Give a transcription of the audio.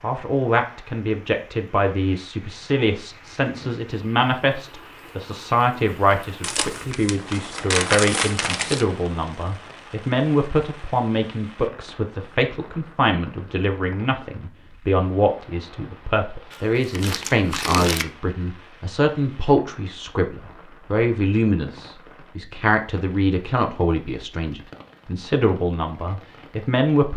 After all that can be objected by these supercilious censors, it is manifest the society of writers would quickly be reduced to a very inconsiderable number if men were put upon making books with the fatal confinement of delivering nothing beyond what is to the purpose. There is in this famous island of Britain a certain paltry scribbler, very voluminous, whose character the reader cannot wholly be a stranger to. Considerable number if men were